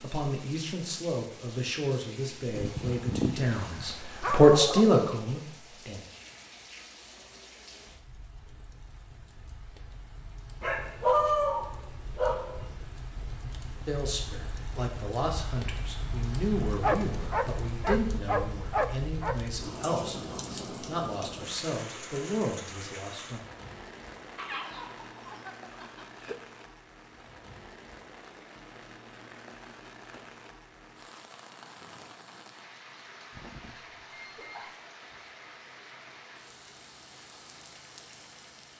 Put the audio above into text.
Upon the eastern slope of the shores of this bay lay the two towns, Port Steilacoom and Aylesford. Like the lost hunters, we knew where we were, but we didn't know where any place else was. Not lost ourselves, the world was lost from us.